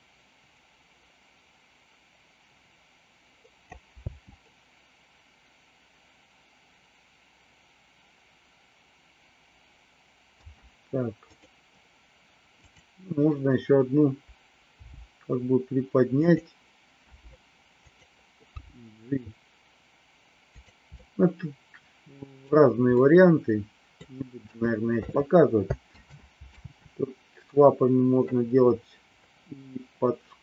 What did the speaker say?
Так, можно еще одну как бы приподнять. Тут разные варианты, не буду, наверное, их показывать. Тут с клапами можно делать и под